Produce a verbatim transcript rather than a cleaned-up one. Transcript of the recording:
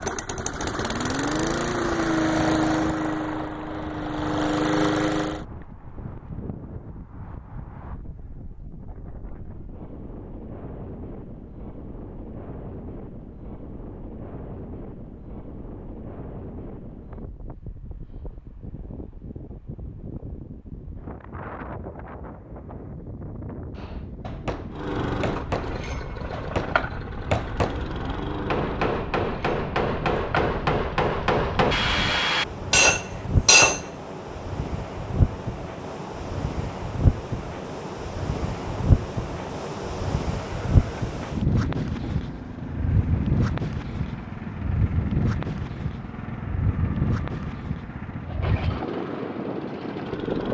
(no speech)